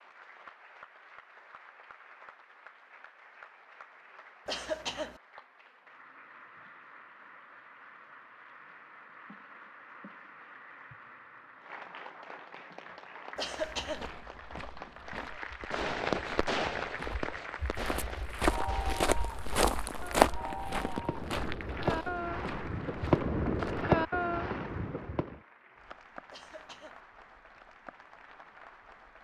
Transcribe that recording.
(no speech)